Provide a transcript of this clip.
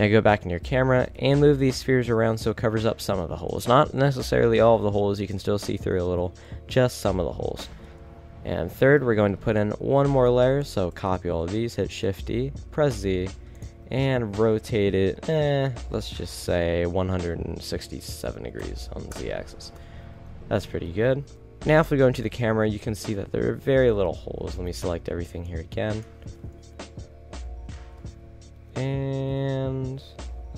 Now go back in your camera and move these spheres around so it covers up some of the holes. Not necessarily all of the holes, you can still see through a little, just some of the holes. And third, we're going to put in one more layer, so copy all of these, hit Shift D, press Z, and rotate it, let's just say 167 degrees on the Z-axis. That's pretty good. Now if we go into the camera, you can see that there are very little holes. Let me select everything here again. And